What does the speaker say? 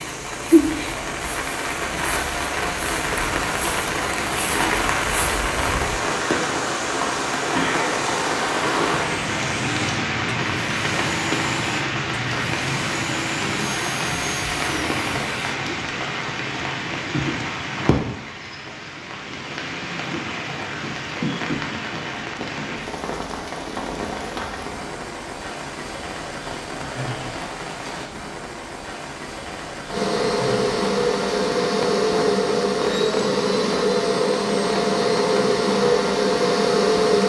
(no speech)